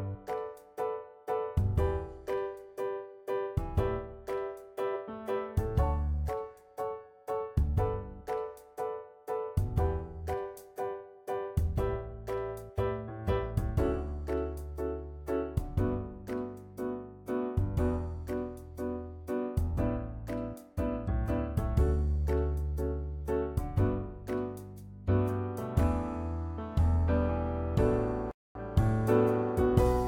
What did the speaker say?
(no speech)